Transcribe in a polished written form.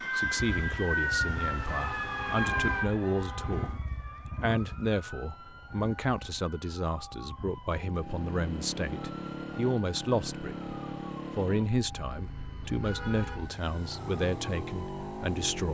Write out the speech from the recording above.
succeeding Claudius in the empire, undertook no wars at all, and, therefore, among countless other disasters brought by him upon the Roman state, he almost lost Britain, for in his time 2 most notable towns were there taken and destroyed.